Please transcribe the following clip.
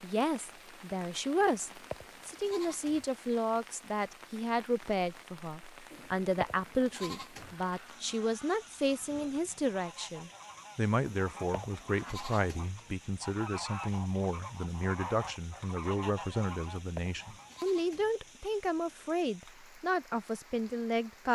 Yes, there she was, sitting in a seat of logs that he had repaired for her, under the apple tree, but she was not facing in his direction. They might therefore, with great propriety, be considered as something more than a mere deduction from the real representatives of the nation. Only don't think I'm afraid, not of a spindle-legged